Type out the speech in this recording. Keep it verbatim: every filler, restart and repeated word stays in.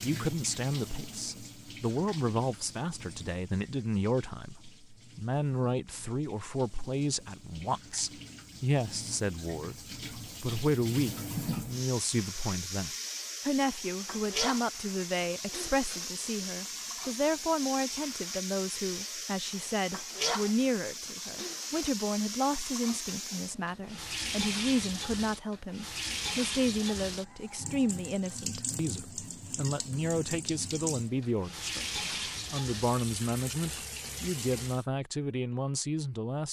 You couldn't stand the pace. The world revolves faster today than it did in your time. Men write three or four plays at once. Yes, said Ward, but wait a week, and you'll see the point then. Her nephew, who had come up to Vevey expressly to see her, was therefore more attentive than those who, as she said, were nearer to her. Winterbourne had lost his instinct in this matter, and his reason could not help him. Miss Daisy Miller looked extremely innocent. Caesar, and let Nero take his fiddle and be the orchestra. Under Barnum's management, you'd get enough activity in one season to last